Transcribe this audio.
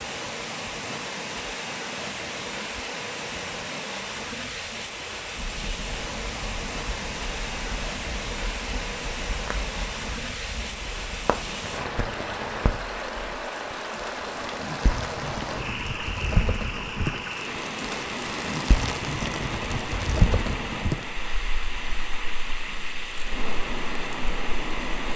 (no speech)